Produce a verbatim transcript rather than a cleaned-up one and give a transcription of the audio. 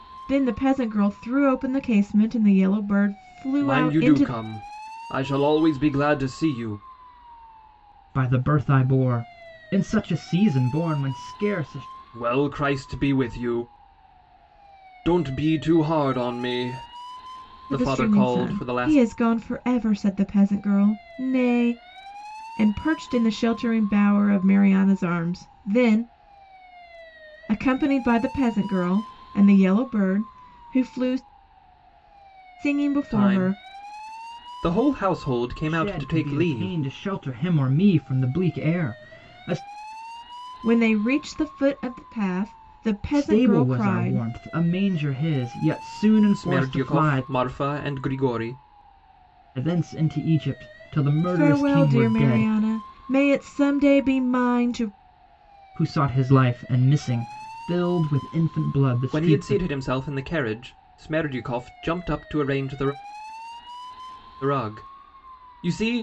Then the peasant girl threw open the casement, and the yellow bird flew Mind out you into... do come. I shall always be glad to see you. By the birth I bore, in such a season born when scarce... Well, Christ be with you. Don't be too hard on me. The, the father called son. for the last... He is gone forever, said the peasant girl. Nay. And perched in the sheltering bower of Mariana's arms. Then, accompanied by the peasant girl and the yellow bird, who flew singing before Time. her, the whole household came out to take leave, to shelter him or me from the bleak air. A when they reached the foot of the path, the peasant Stable girl was cried, our warmth, a manger his, yet soon enforced to fly, Marfa and Grigori, thence into Egypt, till the murderous Farewell, king dear were Mariana. Dead. May it some day be mine to... Who sought his life, and missing, filled with infant blood the When he had seated himself in the carriage, Smerdukov jumped up to arrange the, the rug. You see,